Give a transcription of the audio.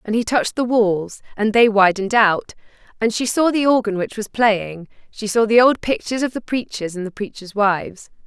and he touched the walls, and they widened out, and she saw the organ which was playing. She saw the old pictures of the preachers and the preachers' wives.